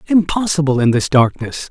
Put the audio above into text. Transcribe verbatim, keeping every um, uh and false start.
impossible in this darkness.